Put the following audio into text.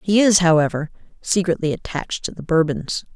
He is, however, secretly attached to the Bourbons.